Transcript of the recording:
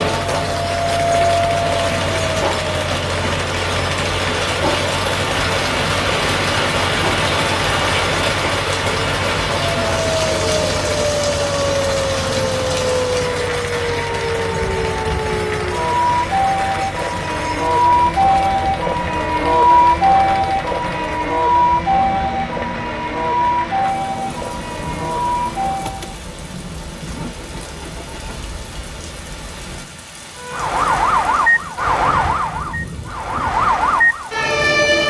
(no speech)